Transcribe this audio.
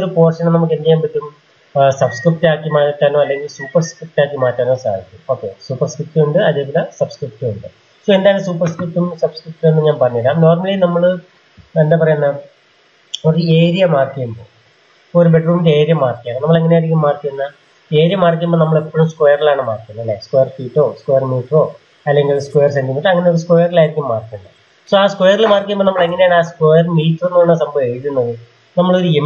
ഒരു പോർഷൻ നമുക്ക് എന്ത് ചെയ്യാൻ പറ്റും? സബ്സ്ക്രിപ്റ്റ് ആക്കി മാറ്റാനോ അല്ലെങ്കിൽ സൂപ്പർ സ്ക്രിപ്റ്റ് ആക്കി മാറ്റാനോ സാധിക്കും. ഓക്കെ, സൂപ്പർ സ്ക്രിപ്റ്റ് ഉണ്ട്, അതേപോലെ സബ്സ്ക്രിപ്റ്റും ഉണ്ട്. സോ എന്താണ് സൂപ്പർ സ്ക്രിപ്റ്റും സബ്സ്ക്രിപ്റ്റും എന്ന് ഞാൻ പറഞ്ഞുതരാം. നോർമലി നമ്മൾ എന്താ പറയുന്ന ഒരു ഏരിയ മാർക്ക് ചെയ്യുമ്പോൾ, ഒരു ബെഡ്റൂമിൻ്റെ ഏരിയ മാർക്ക് ചെയ്യണം. നമ്മൾ എങ്ങനെയായിരിക്കും മാർക്ക് ചെയ്യുന്നത്? ഏരിയ മാർക്ക് ചെയ്യുമ്പോൾ നമ്മൾ എപ്പോഴും സ്ക്വയറിലാണ് മാർക്ക് ചെയ്യുന്നത് അല്ലേ? സ്ക്വയർ ഫീറ്റോ സ്ക്വയർ മീറ്ററോ അല്ലെങ്കിൽ സ്ക്വയർ സെൻറ്റിമീറ്റർ, അങ്ങനെ ഒരു സ്ക്വയറിലായിരിക്കും മാർക്ക് ചെയ്യുന്നത്. സോ ആ സ്ക്വയറിൽ മാർക്ക് ചെയ്യുമ്പോൾ നമ്മൾ എങ്ങനെയാണ് ആ സ്ക്വയർ മീറ്റർ എന്ന് പറഞ്ഞ സംഭവം എഴുതുന്നത്? നമ്മളൊരു